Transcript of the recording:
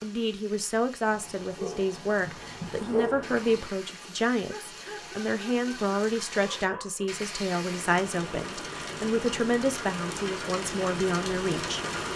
Indeed, he was so exhausted with his day's work that he never heard the approach of the giants, and their hands were already stretched out to seize his tail when his eyes opened, and with a tremendous bound he was once more beyond their reach.